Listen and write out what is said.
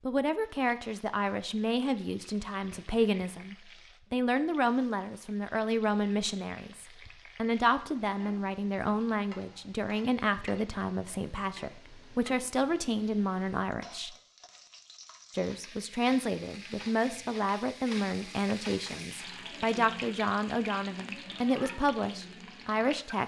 But whatever characters the Irish may have used in times of paganism, they learned the Roman letters from the early Roman missionaries and adopted them in writing their own language during and after the time of St. Patrick, which are still retained in modern Irish. Was translated with most elaborate and learned annotations by Dr. John O'Donovan, and it was published, Irish Text